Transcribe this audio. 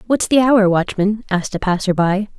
"What's the hour, watchman?" asked a passer-by.